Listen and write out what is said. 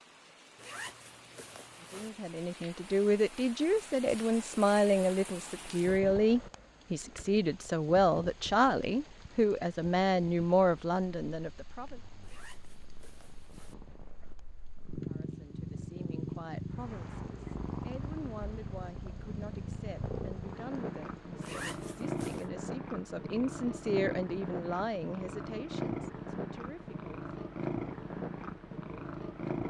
"Didn't have anything to do with it, did you?" said Edwin, smiling a little superiorly. He succeeded so well that Charlie, who as a man knew more of London than of the province, in comparison to the seeming quiet provinces, Edwin wondered why he could not accept and be done with it, instead of persisting in a sequence of insincere and even lying hesitations. It's a terrific